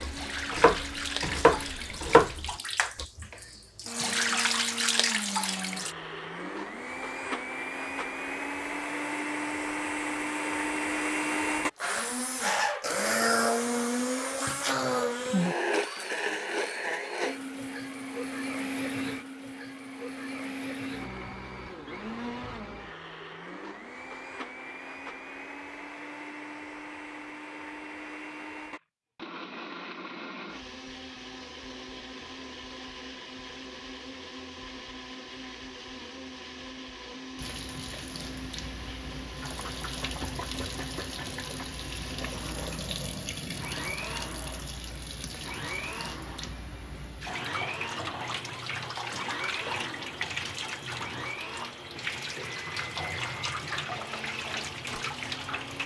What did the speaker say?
(no speech)